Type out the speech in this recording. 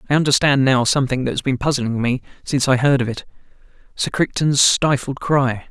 I understand now something that has been puzzling me since I heard of it. Sir Crichton's stifled cry.